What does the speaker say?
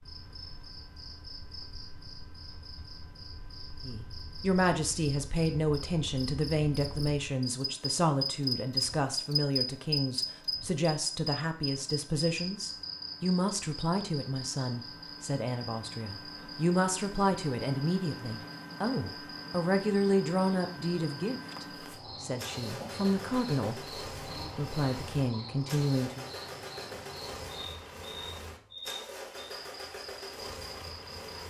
Your Majesty has paid no attention to the vain declamations which the solitude and disgust familiar to kings suggest to the happiest dispositions? You must reply to it, my son, said Anne of Austria. You must reply to it, and immediately. Oh, a regularly drawn-up deed of gift, said she. From the Cardinal, replied the king, continuing to...